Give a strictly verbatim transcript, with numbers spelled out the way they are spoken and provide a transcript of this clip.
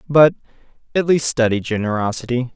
but at least study generosity.